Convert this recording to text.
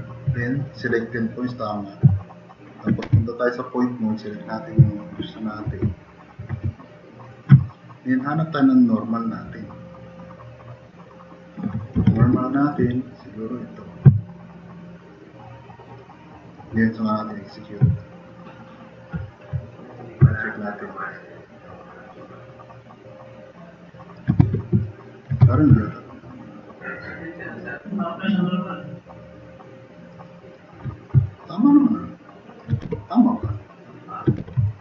Then, select yung points, tama. Tapos, punta tayo sa point mode, select natin yung gusto natin. Then, hanap tayo ng normal natin. Normal natin, siguro ito. Then, so natin execute. Check natin. Parang dito. Tama naman. Tama ba?